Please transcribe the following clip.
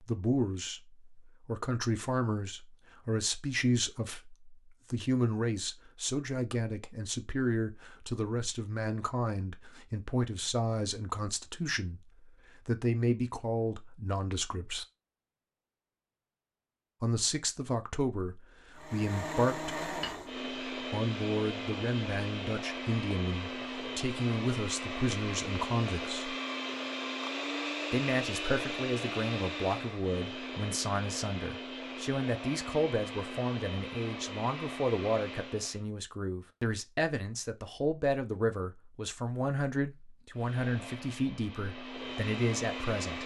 The Boers, or country farmers, are a species of the human race so gigantic and superior to the rest of mankind in point of size and constitution that they may be called nondescripts. On the 6th of October, we embarked on board the Rembang Dutch Indiaman, taking with us the prisoners and convicts. They match as perfectly as the grain of a block of wood when sawn asunder, showing that these coal beds were formed at an age long before the water cut this sinuous groove. There is evidence that the whole bed of the river was from 100 to 150 feet deeper than it is at present.